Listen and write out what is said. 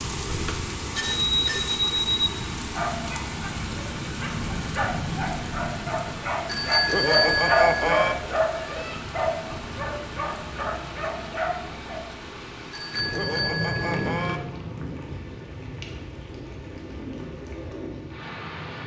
(no speech)